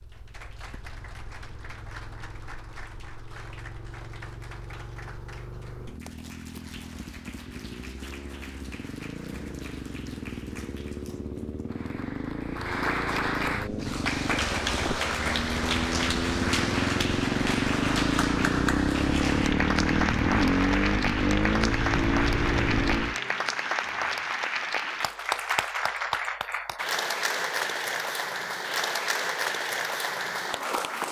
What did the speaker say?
(no speech)